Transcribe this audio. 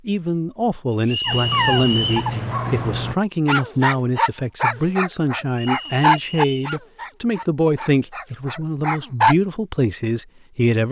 even awful in its black solemnity, it was striking enough now in its effects of brilliant sunshine and shade to make the boy think it was one of the most beautiful places he had ever